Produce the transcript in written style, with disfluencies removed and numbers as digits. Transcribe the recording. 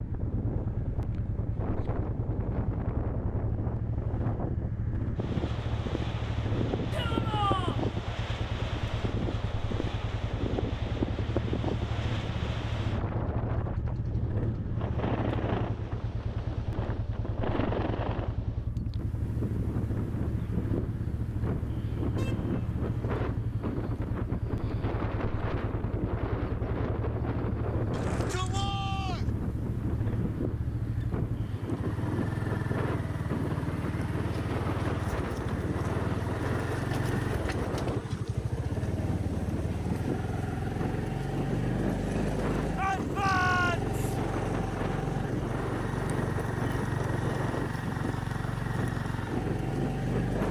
(no speech)